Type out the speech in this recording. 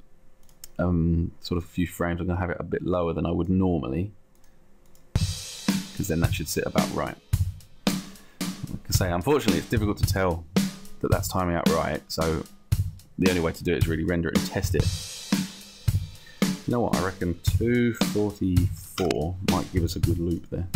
sort of few frames, I'm going to have it a bit lower than I would normally, because then that should sit about right. Like I say, unfortunately it's difficult to tell that that's timing out right, so the only way to do it is really render it and test it. You know what, I reckon 244 might give us a good loop there.